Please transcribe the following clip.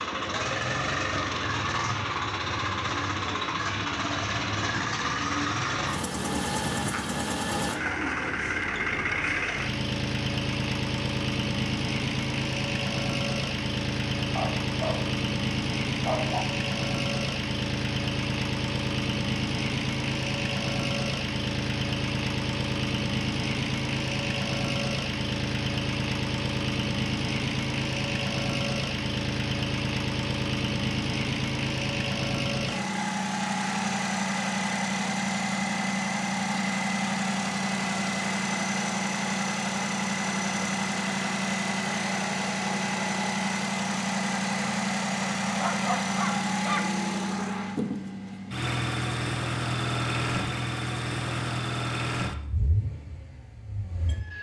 (no speech)